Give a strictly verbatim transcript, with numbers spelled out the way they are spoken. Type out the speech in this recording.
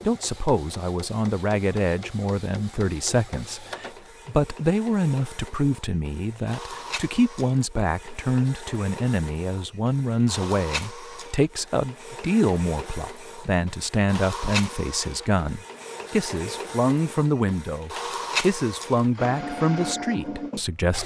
Don't suppose I was on the ragged edge more than thirty seconds, but they were enough to prove to me that to keep one's back turned to an enemy as one runs away takes a deal more pluck than to stand up and face his gun. Kisses flung from the window, kisses flung back from the street, suggested